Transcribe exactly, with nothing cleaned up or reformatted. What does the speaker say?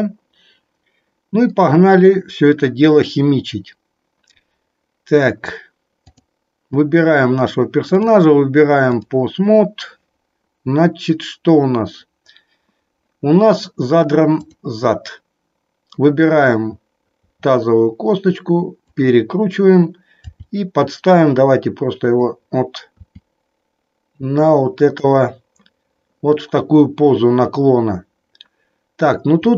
Ну и погнали все это дело химичить. Так, выбираем нашего персонажа, выбираем PoseMod. Значит, что у нас? У нас задран зад. Выбираем тазовую косточку, перекручиваем и подставим. Давайте просто его вот на вот этого, вот в такую позу наклона. Так, ну тут